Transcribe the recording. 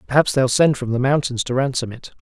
Perhaps they'll send from the mountains to ransom it.